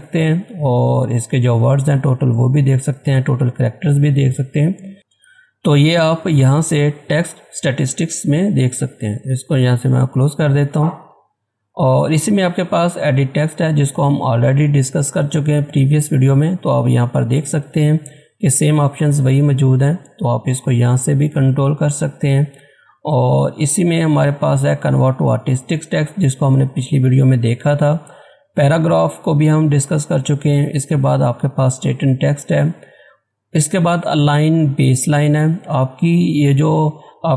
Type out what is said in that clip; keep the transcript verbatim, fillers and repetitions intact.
सकते हैं और इसके जो वर्ड्स हैं टोटल वो भी देख सकते हैं, टोटल कैरेक्टर्स भी देख सकते हैं। तो ये आप यहाँ से टेक्स्ट स्टैटिस्टिक्स में देख सकते हैं। इसको यहाँ से मैं क्लोज कर देता हूँ और इसी में आपके पास एडिट टेक्स्ट है जिसको हम ऑलरेडी डिस्कस कर चुके हैं प्रीवियस वीडियो में। तो आप यहाँ पर देख सकते हैं कि सेम ऑप्शंस वही मौजूद हैं, तो आप इसको यहाँ से भी कंट्रोल कर सकते हैं। और इसी में हमारे पास है कन्वर्ट टू आर्टिस्टिक टेक्स्ट जिसको हमने पिछली वीडियो में देखा था। पैराग्राफ को भी हम डिस्कस कर चुके हैं। इसके बाद आपके पास स्टेटमेंट टेक्स्ट है। इसके बाद अलाइन बेस लाइन है। आपकी ये जो